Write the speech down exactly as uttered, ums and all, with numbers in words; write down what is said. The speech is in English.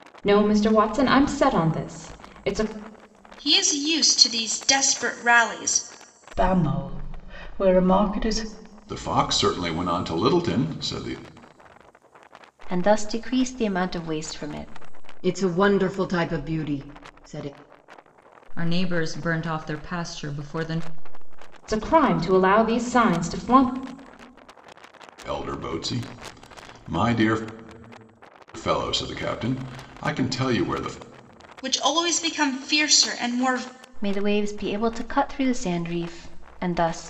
No, Mister Watson, I'm set on this. It's a... He is used to these desperate rallies. Bammo, where a market is... The Fox certainly went on to Littleton, said the... and thus decreased the amount of waste from it. It's a wonderful type of beauty, said it. Our neighbors burnt off their pasture before the... It's a crime to allow these signs to flunk... Elder Boatsy. My dear fellow, said the captain, I can tell you where the... which always become fiercer and more... May the waves be able to cut through the sand reef, and thus